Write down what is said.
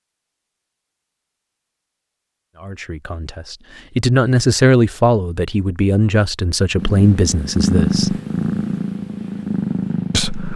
Archery contest, it did not necessarily follow that he would be unjust in such a plain business as this.